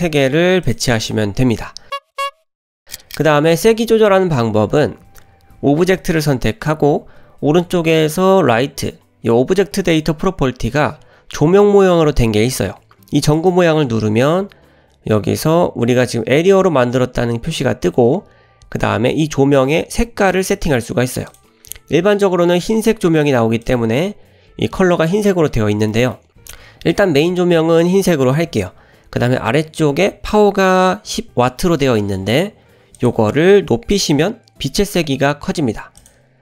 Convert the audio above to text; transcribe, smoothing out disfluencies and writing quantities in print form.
3개를 배치하시면 됩니다. 그 다음에 세기 조절하는 방법은 오브젝트를 선택하고 오른쪽에서 라이트, 이 오브젝트 데이터 프로퍼티가 조명 모양으로 된 게 있어요. 이 전구 모양을 누르면 여기서 우리가 지금 에리어로 만들었다는 표시가 뜨고, 그 다음에 이 조명의 색깔을 세팅할 수가 있어요. 일반적으로는 흰색 조명이 나오기 때문에 이 컬러가 흰색으로 되어 있는데요. 일단 메인 조명은 흰색으로 할게요. 그 다음에 아래쪽에 파워가 10W로 되어 있는데 요거를 높이시면 빛의 세기가 커집니다.